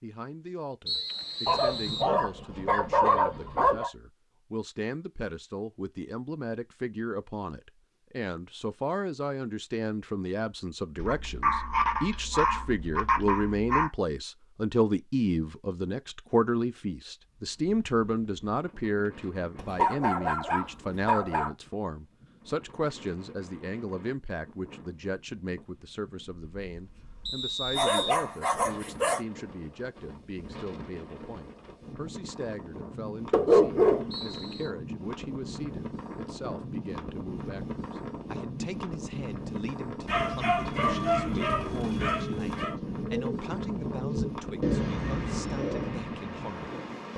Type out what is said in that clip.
Behind the altar, extending almost to the old shrine of the confessor, will stand the pedestal with the emblematic figure upon it. And, so far as I understand from the absence of directions, each such figure will remain in place until the eve of the next quarterly feast. The steam turbine does not appear to have by any means reached finality in its form. Such questions as the angle of impact which the jet should make with the surface of the vane, and the size of the orifice through which the steam should be ejected, being still debatable point. Percy staggered and fell into a seat as the carriage in which he was seated itself began to move backwards. I had taken his head to lead him to the clump of bushes we had already naked, and on counting the boughs and twigs we both started back in horror.